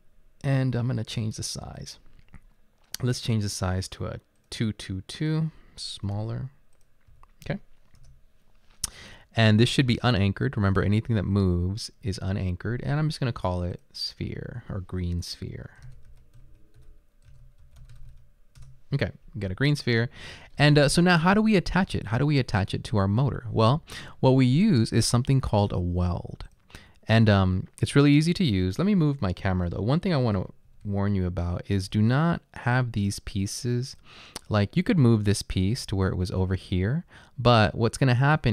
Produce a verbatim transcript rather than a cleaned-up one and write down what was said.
And I'm going to change the size. Let's change the size to a two two two, smaller. Okay. And this should be unanchored. Remember, anything that moves is unanchored. And I'm just going to call it sphere or green sphere. Okay, we got a green sphere. And uh, so now how do we attach it? How do we attach it to our motor? Well, what we use is something called a weld. And um, it's really easy to use. Let me move my camera though. One thing I want to warn you about is do not have these pieces. Like you could move this piece to where it was over here, but what's going to happen